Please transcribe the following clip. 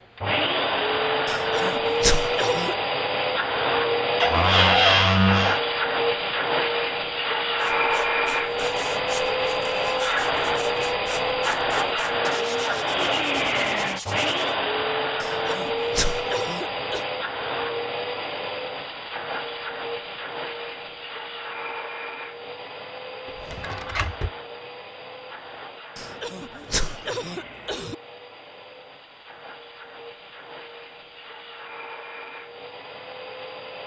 (no speech)